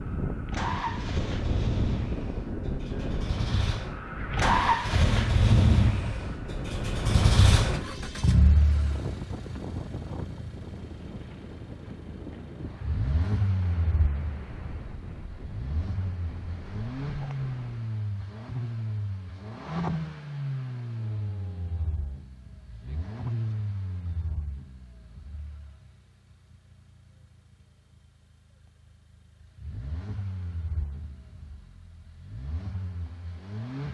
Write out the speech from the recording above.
(no speech)